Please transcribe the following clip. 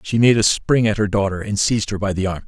She made a spring at her daughter and seized her by the arm.